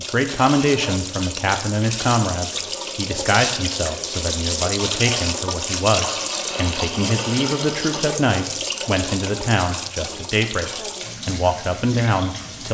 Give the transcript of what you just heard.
With great commendation from the captain and his comrades, he disguised himself so that nobody would take him for what he was, and taking his leave of the troops at night, went into the town just at daybreak, and walked up and down till